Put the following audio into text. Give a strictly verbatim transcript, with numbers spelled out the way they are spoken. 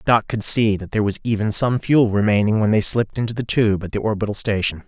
Doc could see that there was even some fuel remaining when they slipped into the tube at the orbital station.